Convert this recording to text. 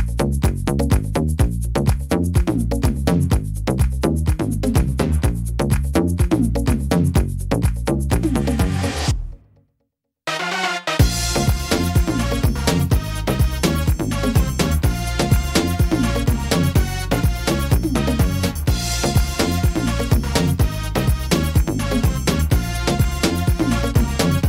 (no speech)